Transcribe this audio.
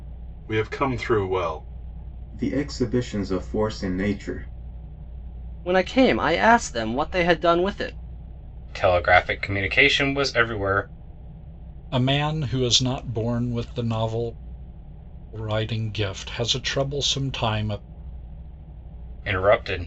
We have come through well. The exhibitions of force in nature. When I came, I asked them what they had done with it. Telegraphic communication was everywhere. A man who is not born with the novel writing gift has a troublesome time. Interrupted.